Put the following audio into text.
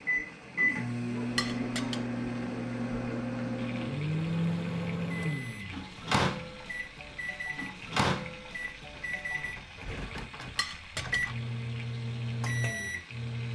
(no speech)